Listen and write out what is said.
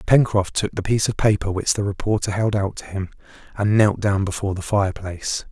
Pencroff took the piece of paper which the reporter held out to him, and knelt down before the fireplace.